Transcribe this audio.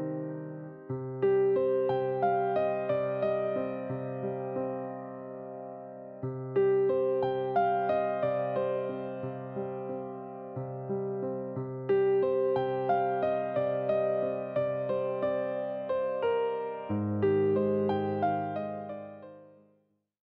(no speech)